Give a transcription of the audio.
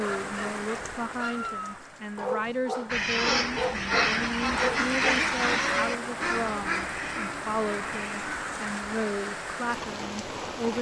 looked behind him, and the riders of the buildings and the angels knew themselves out of the throng and followed him and rode clattering over